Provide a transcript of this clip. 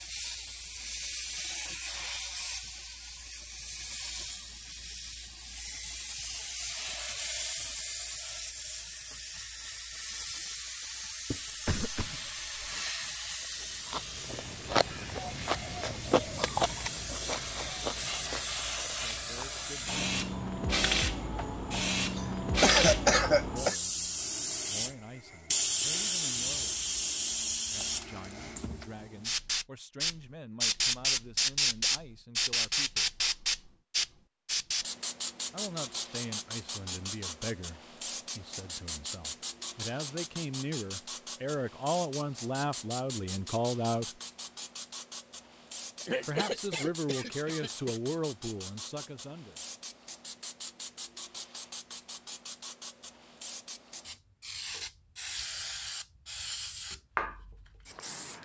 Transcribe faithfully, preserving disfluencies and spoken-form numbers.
Or strange men might come out of this inland ice and kill our people. I will not stay in Iceland and be a beggar, he said to himself. But as they came nearer, Eric all at once laughed loudly and called out, "Perhaps this river will carry us to a whirlpool and suck us under."